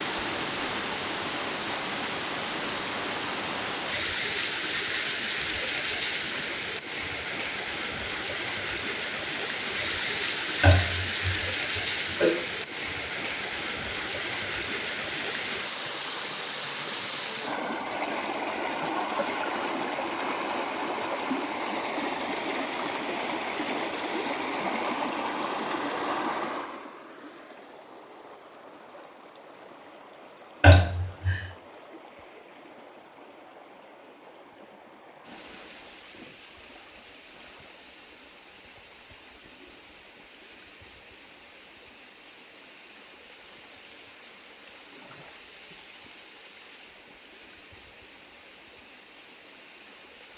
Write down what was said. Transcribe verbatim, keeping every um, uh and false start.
(no speech)